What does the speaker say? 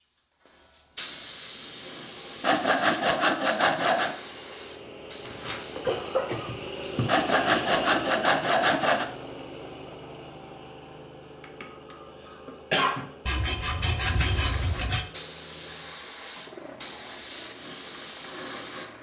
(no speech)